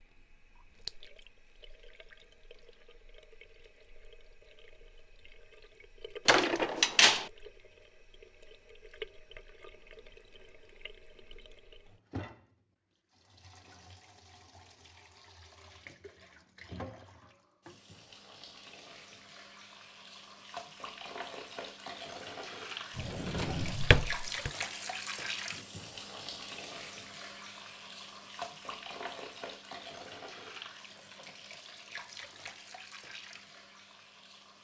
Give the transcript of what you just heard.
(no speech)